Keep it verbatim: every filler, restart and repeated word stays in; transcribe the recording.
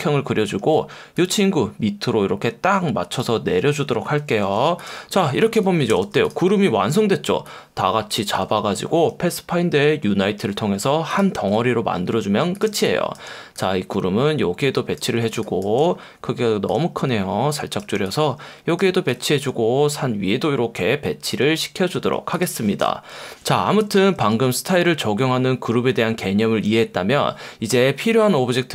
직각형을 그려주고 이 친구 밑으로 이렇게 딱 맞춰서 내려주도록 할게요. 자, 이렇게 보면 이제 어때요? 구름이 완성됐죠? 다 같이 잡아가지고 패스파인더의 유나이트를 통해서 한 덩어리로 만들어주면 끝이에요. 자, 이 구름은 여기에도 배치를 해주고, 크기가 너무 크네요. 살짝 줄여서 여기에도 배치해주고 산 위에도 이렇게 배치를 시켜주도록 하겠습니다. 자, 아무튼 방금 스타일을 적용하는 그룹에 대한 개념을 이해했다면 이제 필요한 오브젝트